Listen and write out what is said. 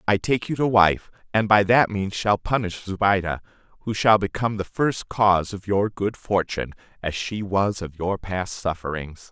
I take you to wife, and by that means shall punish Zubaydah, who shall become the first cause of your good fortune, as she was of your past sufferings.